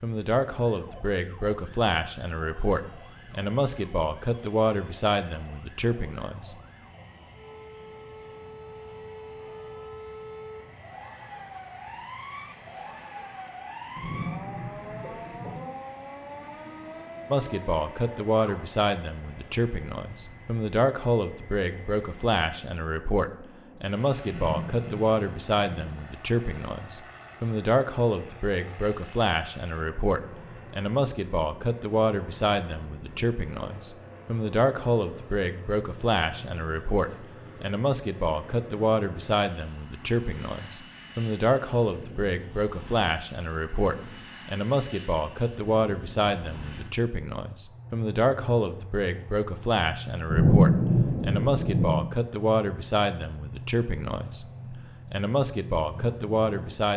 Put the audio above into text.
From the dark hull of the brig broke a flash and a report, and a musket ball cut the water beside them with a chirping noise. Musket ball cut the water beside them with a chirping noise. From the dark hull of the brig broke a flash and a report, and a musket ball cut the water beside them with a chirping noise. From the dark hull of the brig broke a flash and a report, and a musket ball cut the water beside them with a chirping noise. From the dark hull of the brig broke a flash and a report, and a musket ball cut the water beside them with a chirping noise. From the dark hull of the brig broke a flash and a report, and a musket ball cut the water beside them with a chirping noise. From the dark hull of the brig broke a flash and a report, and a musket ball cut the water beside them with a chirping noise. And a musket ball cut the water beside